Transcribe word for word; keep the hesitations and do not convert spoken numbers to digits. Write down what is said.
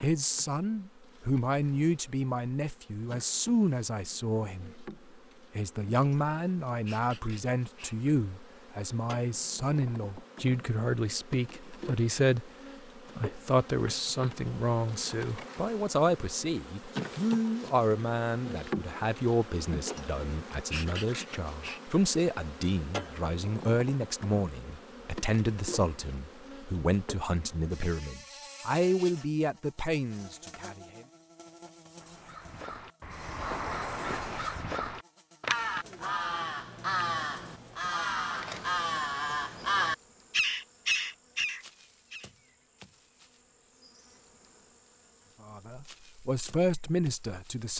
His son, whom I knew to be my nephew as soon as I saw him, is the young man I now present to you as my son-in-law. Jude could hardly speak, but he said, I thought there was something wrong, Sue. By what I perceive, you are a man that would have your business done at another's charge. Khumse ad-Din, rising early next morning, attended the Sultan, who went to hunt near the pyramid. I will be at the pains to carry him. Father was first minister to the